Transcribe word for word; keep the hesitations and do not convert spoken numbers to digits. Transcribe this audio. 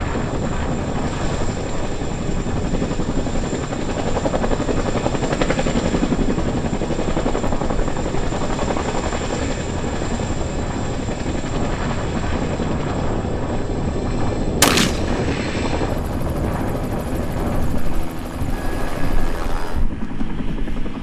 (no speech)